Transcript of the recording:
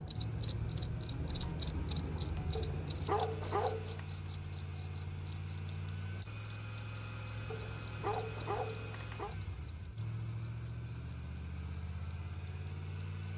(no speech)